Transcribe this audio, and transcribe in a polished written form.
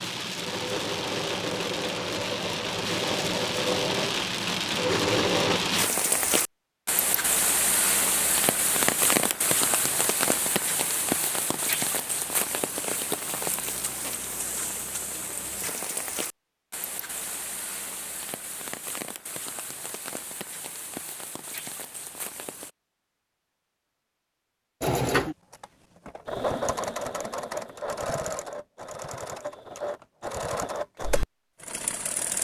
(no speech)